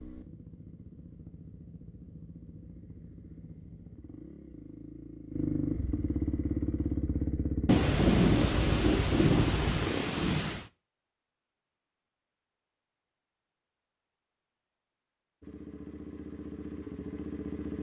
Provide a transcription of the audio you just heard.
(no speech)